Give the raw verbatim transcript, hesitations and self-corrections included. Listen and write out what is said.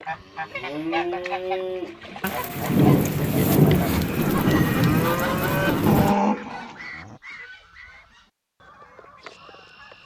(no speech)